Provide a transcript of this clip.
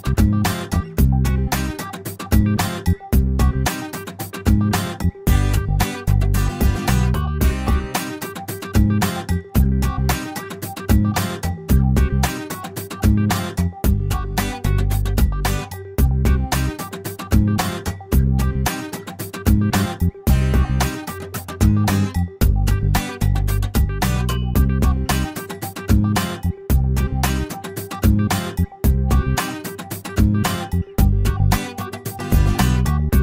(no speech)